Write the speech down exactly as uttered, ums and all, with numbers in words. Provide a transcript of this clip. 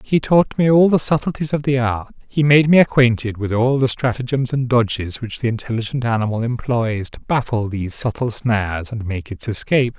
He taught me all the subtleties of the art. He made me acquainted with all the stratagems and dodges which the intelligent animal employs to baffle these subtle snares and make its escape.